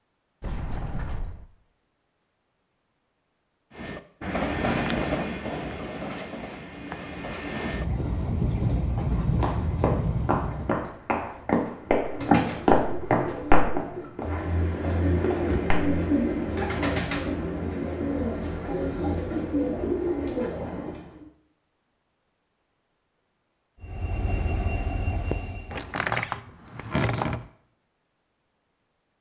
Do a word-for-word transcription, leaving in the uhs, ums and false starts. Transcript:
(no speech)